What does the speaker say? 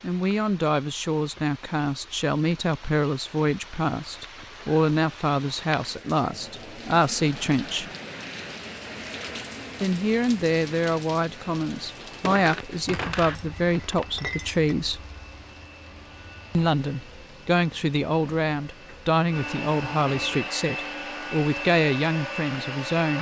And we on divers shores now cast shall meet our perilous voyage past, all in our Father's house at last. R.C. Trench. Then here and there are wide commons, high up as if above the very tops of the trees. In London, going through the old round, dining with the old Harley Street set, or with gayer young friends of his own.